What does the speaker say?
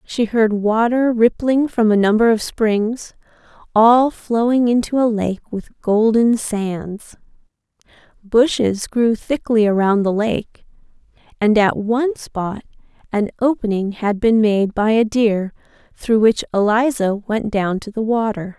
She heard water rippling from a number of springs, all flowing into a lake with golden sands. Bushes grew thickly around the lake, and at one spot an opening had been made by a deer through which Eliza went down to the water.